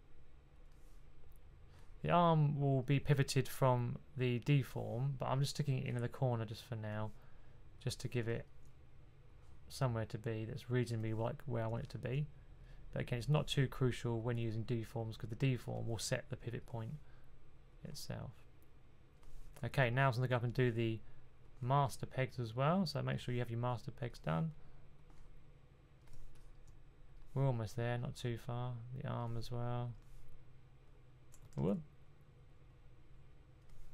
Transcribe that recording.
The arm will be pivoted from the deform, but I'm just sticking it in the corner just for now, just to give it somewhere to be that's reasonably like where I want it to be. But again, it's not too crucial when using deforms because the deform will set the pivot point itself. Okay, now I'm going to go up and do the master pegs as well, so make sure you have your master pegs done. We're almost there, not too far. The arm as well. Whoop.